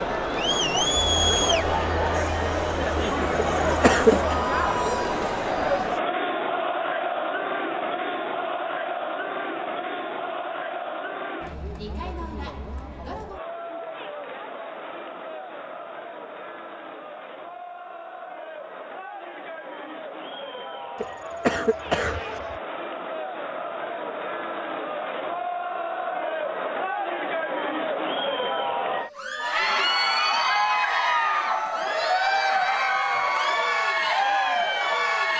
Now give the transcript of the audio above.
(no speech)